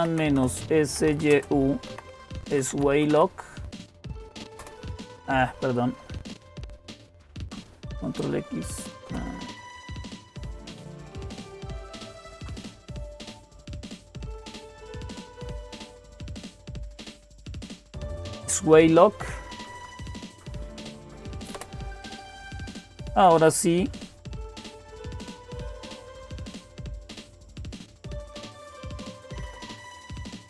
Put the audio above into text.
menos SYU es Waylock. Perdón. Control X. Es Waylock. Ahora sí.